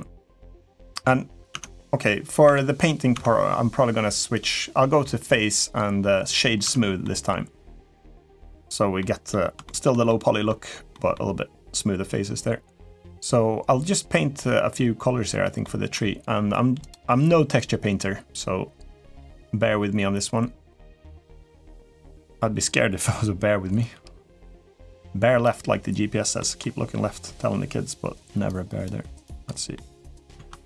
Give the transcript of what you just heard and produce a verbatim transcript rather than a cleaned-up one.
And okay, for the painting part, I'm probably gonna switch. I'll go to face and uh, shade smooth this time. So we get uh, still the low poly look, but a little bit smoother faces there. So I'll just paint uh, a few colors here, I think, for the tree. And I'm I'm no texture painter, so bear with me on this one. I'd be scared if I was a bear with me. Bear left, like the G P S says. Keep looking left, telling the kids, but never a bear there. Let's see.